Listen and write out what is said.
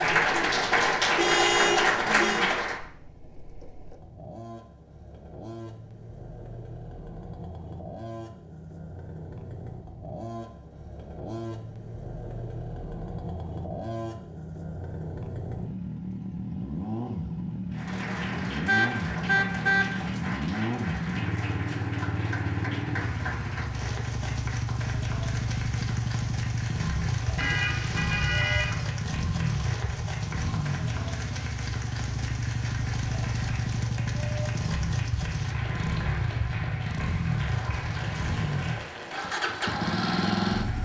(no speech)